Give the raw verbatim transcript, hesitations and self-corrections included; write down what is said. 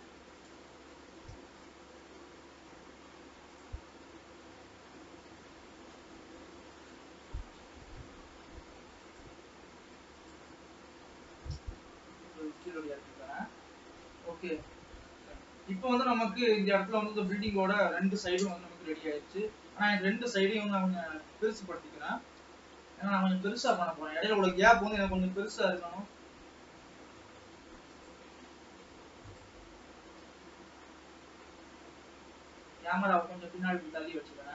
Okay இப்போ வந்து நமக்கு இந்த இடத்துல வந்து இந்த பில்டிங்கோட ரெண்டு சைடும் வந்து நமக்கு ரெடி ஆயிடுச்சு. ஆனா இந்த ரெண்டு சைடையும் வந்து நான் பெருசு படுத்திக்கிறேன். ஏன்னா நான் கொஞ்சம் பெருசா பண்ண போறேன். இடையில உள்ள கேப் வந்து எனக்கு கொஞ்சம் பெருசா இருக்கணும். கேமரா கொஞ்சம் பின்னாடி தள்ளி வச்சுக்கிறேன்.